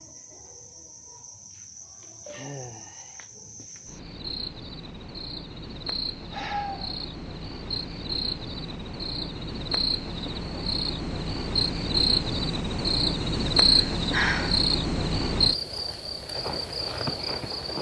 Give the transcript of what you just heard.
(no speech)